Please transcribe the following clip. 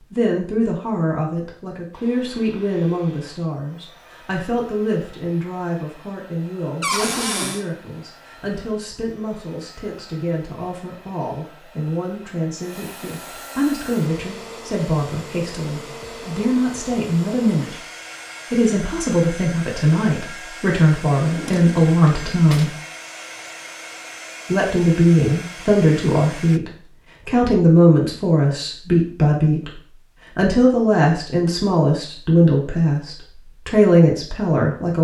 Then, through the horror of it, like a clear, sweet wind among the stars, I felt the lift and drive of heart and will, working on miracles, until spent muscles tensed again to offer all in one transcendent gift. "I must go, Richard," said Barbara hastily. "I dare not stay another minute." "It is impossible to think of it tonight," returned Barbara in an alarmed tone. Leapt into being, thundered to our feet, counting the moments for us, beat by beat, until the last and smallest dwindled past, trailing its pallor like a